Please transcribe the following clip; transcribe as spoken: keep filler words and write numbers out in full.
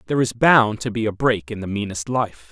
there is bound to be a break in the meanest life.